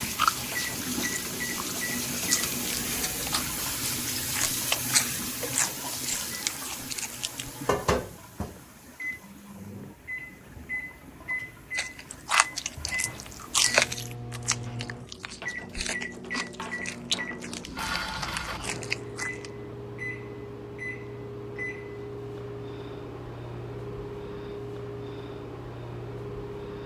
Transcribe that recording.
(no speech)